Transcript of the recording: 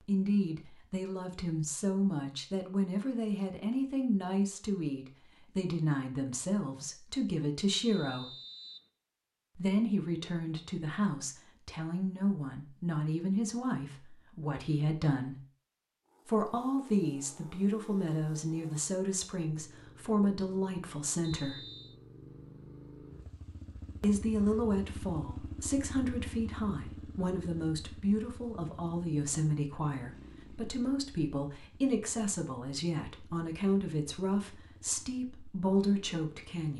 Indeed, they loved him so much that whenever they had anything nice to eat, they denied themselves to give it to Shiro. Then he returned to the house, telling no one, not even his wife, what he had done. For all these, the beautiful meadows near the Soda Springs form a delightful center. Is the Illilouette Fall, 600 feet high, one of the most beautiful of all the Yosemite Choir, but to most people inaccessible as yet on account of its rough, steep, boulder-choked canyon.